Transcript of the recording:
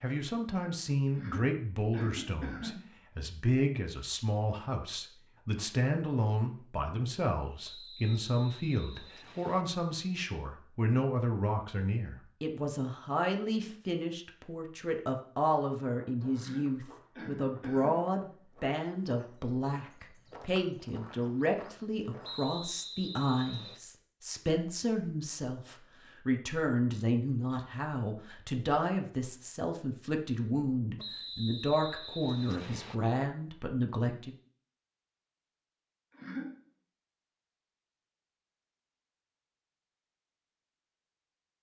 Have you sometimes seen great boulder stones, as big as a small house, that stand alone by themselves in some field, or on some seashore where no other rocks are near? It was a highly finished portrait of Oliver in his youth, with a broad band of black painted directly across the eyes. Spenser himself returned, they knew not how, to die of this self-inflicted wound in the dark corner of his grand but neglected